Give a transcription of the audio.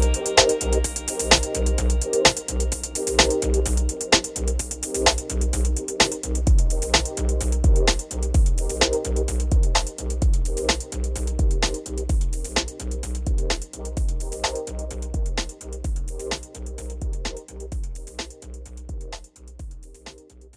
(no speech)